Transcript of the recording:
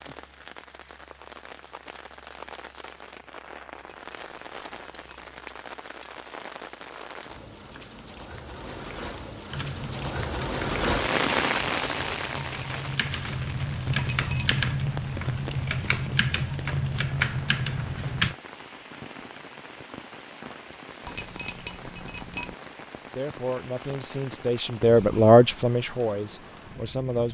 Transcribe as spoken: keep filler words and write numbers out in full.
Therefore, nothing is seen stationed there but large Flemish hoys, or some of those